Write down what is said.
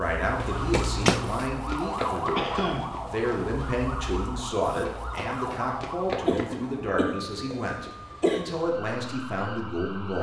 Right out that he had seen it lying beneath the door. There Limpang Chung sought it, and the cock called to him through the darkness as he went, until at last he found the golden ball.